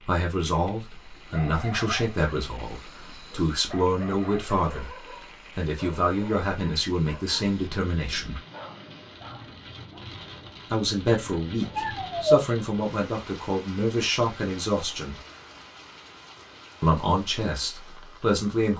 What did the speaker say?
I have resolved, and nothing shall shake that resolve, to explore no whit farther, and if you value your happiness you will make the same determination." I was in bed for a week, suffering from what my doctor called nervous shock and exhaustion. On an odd chest, pleasantly and